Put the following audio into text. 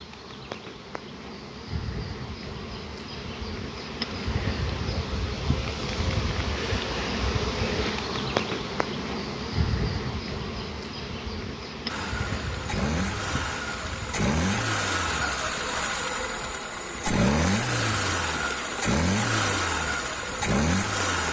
(no speech)